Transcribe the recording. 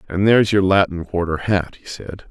"And there's your Latin Quarter hat," he said.